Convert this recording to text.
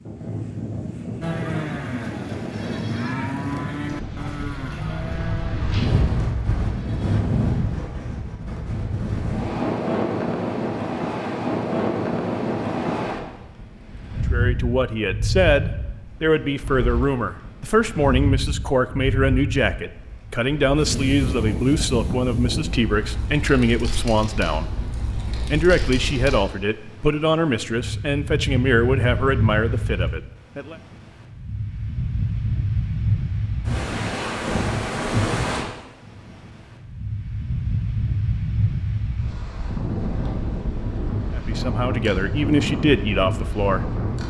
Contrary to what he had said, there would be further rumor. The first morning, Mrs. Cork made her a new jacket, cutting down the sleeves of a blue silk one of Mrs. Tebrick's and trimming it with swan's down. And directly she had altered it, put it on her mistress, and fetching a mirror would have her admire the fit of it. Happy somehow together, even if she did eat off the floor.